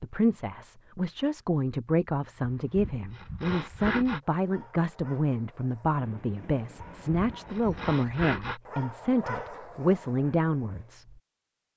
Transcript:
The princess was just going to break off some to give him, when a sudden violent gust of wind from the bottom of the abyss snatched the loaf from her hand and sent it whistling downwards.